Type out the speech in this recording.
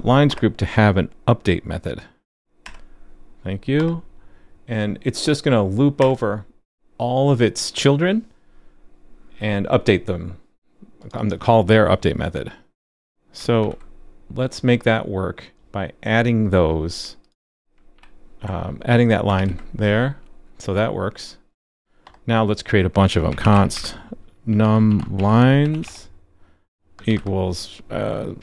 lines group to have an update method. Thank you. And it's just going to loop over all of its children and update them. I'm going to call their update method. So let's make that work by adding those, adding that line there. So that works. Now let's create a bunch of them. Const num lines equals